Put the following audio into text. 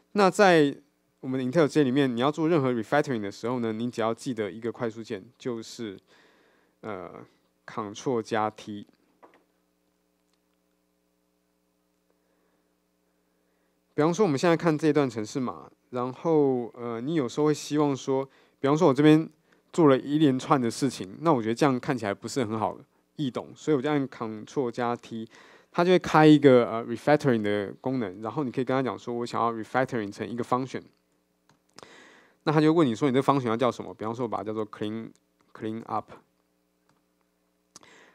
那在我们的 Intel 这里面，你要做任何 refactoring 的时候呢，你只要记得一个快速键，就是Ctrl 加 T。比方说，我们现在看这一段程式码，然后你有时候会希望说，比方说我这边做了一连串的事情，那我觉得这样看起来不是很好易懂，所以我就按 Ctrl 加 T， 它就会开一个refactoring 的功能，然后你可以跟他讲说，我想要 refactoring 成一个 function， 那他就问你说，你这个 function 要叫什么？比方说，我把它叫做 clean up。